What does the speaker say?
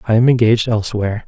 I am engaged elsewhere.